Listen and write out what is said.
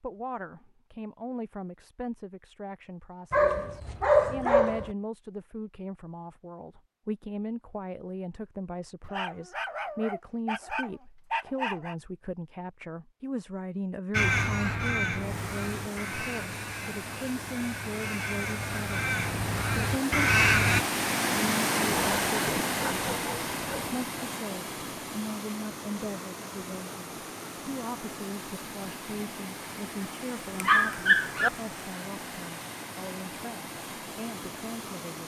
But water came only from expensive extraction processes, and I imagine most of the food came from off-world. We came in quietly and took them by surprise, made a clean sweep, killed the ones we couldn't capture. He was riding a very fine thoroughbred gray old horse with a crimson gold embroidered saddle. Much to say, and I would not endeavor to relate it. 2 officers with flushed faces, looking cheerful and happy, helped my walk time, following tracks, and the translator